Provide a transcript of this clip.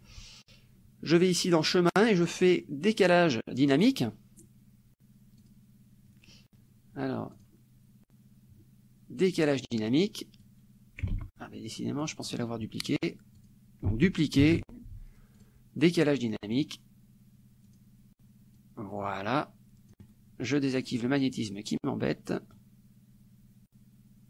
Je vais ici dans chemin et je fais décalage dynamique. Alors, décalage dynamique. Ah, mais décidément, je pensais l'avoir dupliqué. Donc, dupliquer, décalage dynamique. Voilà. Je désactive le magnétisme qui m'embête.